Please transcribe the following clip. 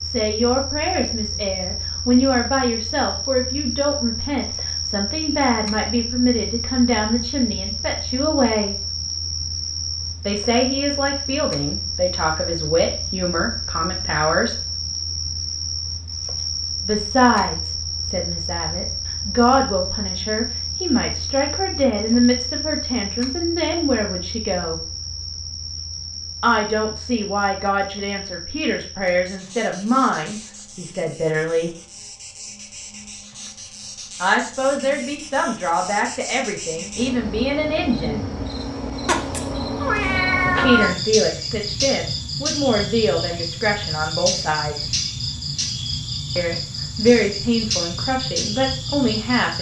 Say your prayers, Miss Eyre, when you are by yourself, for if you don't repent, something bad might be permitted to come down the chimney and fetch you away." "They say he is like Fielding. They talk of his wit, humor, comic powers." "Besides," said Miss Abbott, "God will punish her. He might strike her dead in the midst of her tantrums, and then where would she go?" "I don't see why God should answer Peter's prayers instead of mine," he said bitterly. "I suppose there'd be some drawback to everything, even being an Injun." Peter and Felix pitched in, with more zeal than discretion on both sides. Very painful and crushing, but only half